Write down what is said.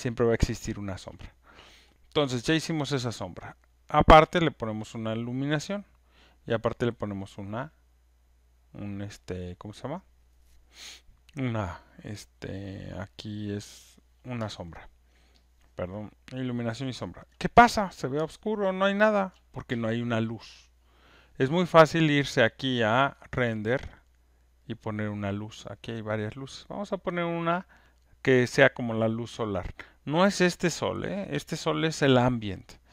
siempre va a existir una sombra. Entonces ya hicimos esa sombra. Aparte le ponemos una iluminación y aparte le ponemos ¿cómo se llama? Aquí es una sombra. Perdón, iluminación y sombra. ¿Qué pasa? Se ve oscuro, no hay nada, porque no hay una luz. Es muy fácil irse aquí a render y poner una luz. Aquí hay varias luces. Vamos a poner una que sea como la luz solar. No es este sol, este sol es el ambient.